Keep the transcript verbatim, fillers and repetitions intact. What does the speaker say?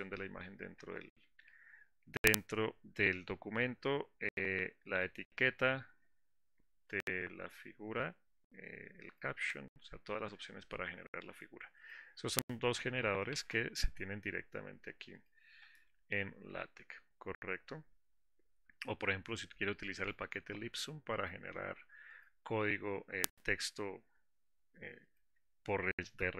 de la imagen dentro del, dentro del documento, eh, la etiqueta de la figura, eh, el caption, o sea, todas las opciones para generar la figura. Esos son dos generadores que se tienen directamente aquí en LaTeX, ¿correcto? O por ejemplo, si quiero utilizar el paquete Lipsum para generar código, eh, texto eh, por de